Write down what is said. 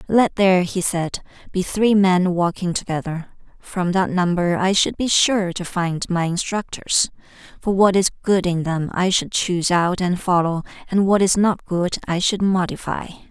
"Let there," he said, "be 3 men walking together. From that number I should be sure to find my instructors. For what is good in them I should choose out and follow, and what is not good I should modify."